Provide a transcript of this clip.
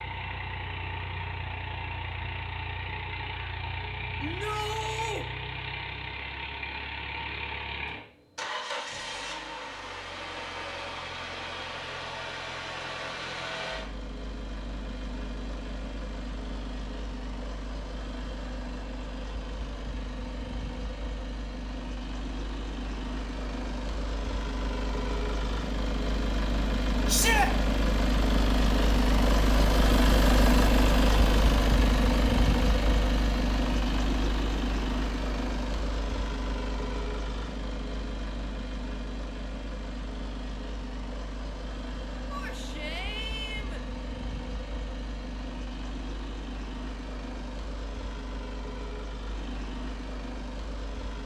(no speech)